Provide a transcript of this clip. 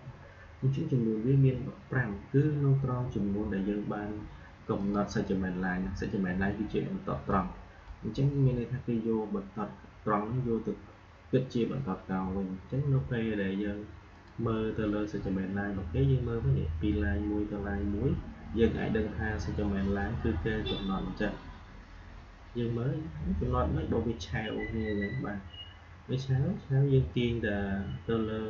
chương trình viên miên prang cứ nông tròn chủng môn đại dương ban cộng nợ sẽ chậm lại cái chuyện tọt tròn tránh như này thay vô bật thật tròn vô thực kết chia bật thật cao mình tránh nó phê để dân mơ tờ lơ sẽ chậm lại một cái gì mơ với nhẹ pi lai mùi tờ lai muối dân ai đơn tha sẽ chậm lại cứ kê cộng nợ trận dân mới cộng nợ mấy bộ bị chèo nghe vậy bạn với cháo dân tiên là tờ lơ